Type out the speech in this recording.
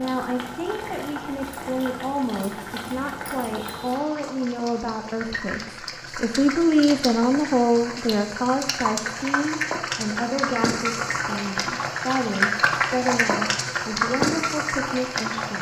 Now I think that we can explain almost, if not quite, all that we know about earthquakes, if we believe that on the whole they are caused by steam and other gases expanding, that is, spreading out with wonderful quickness and strength.